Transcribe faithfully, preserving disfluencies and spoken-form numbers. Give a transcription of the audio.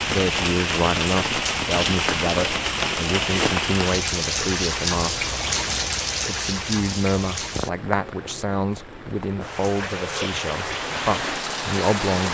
Those years right enough to albums together, and just in continuation of the previous remark, a subdued murmur, like that which sounds within the folds of a seashell, but in the oblong